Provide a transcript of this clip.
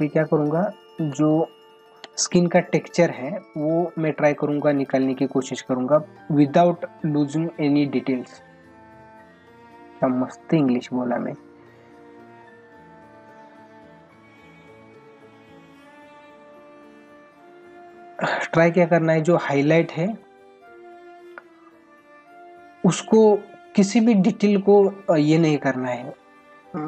मैं क्या करूँगा, जो स्किन का टेक्सचर है वो मैं ट्राई करूँगा निकालने की कोशिश करूँगा विदाउट लूजिंग एनी डिटेल्स। क्या मस्त इंग्लिश बोला मैं। ट्राई क्या करना है, जो हाईलाइट है उसको किसी भी डिटेल को ये नहीं करना है,